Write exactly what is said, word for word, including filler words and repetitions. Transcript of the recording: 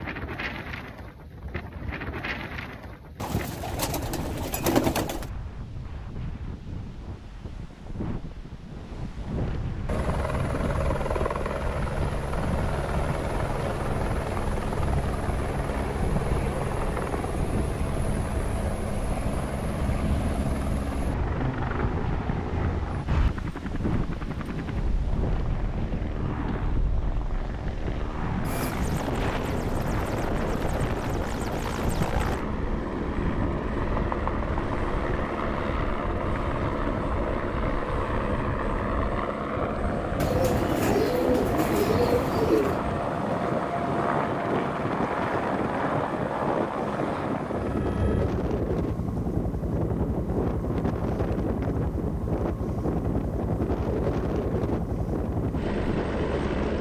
(no speech)